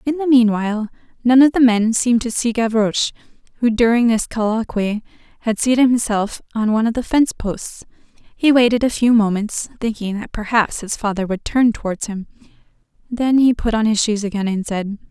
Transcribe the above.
In the meanwhile, none of the men seemed to see Gavroche, who during this colloquy had seated himself on one of the fence posts. He waited a few moments, thinking that perhaps his father would turn towards him. Then he put on his shoes again and said,